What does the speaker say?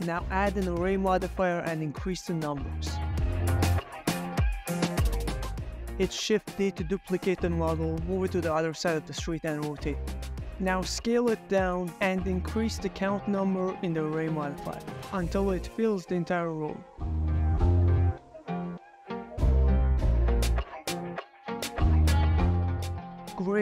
Now add an array modifier and increase the numbers. Hit Shift D to duplicate the model, move it to the other side of the street and rotate. Now scale it down and increase the count number in the array modifier until it fills the entire row. Great.